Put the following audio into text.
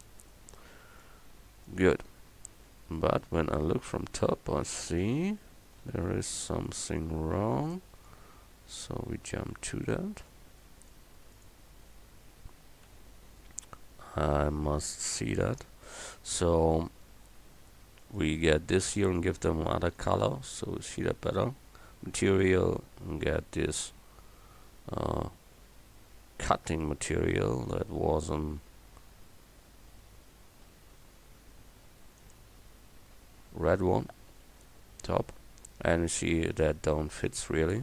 Good. But when I look from top, I see there is something wrong. So we jump to that. I must see that. So we get this here and give them another color, so we see that better. Material, and get this cutting material that wasn't red one top, and you see that don't fits really.